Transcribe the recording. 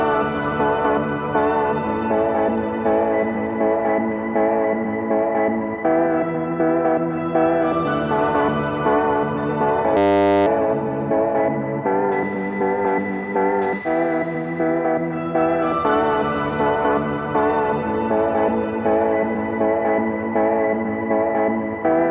(no speech)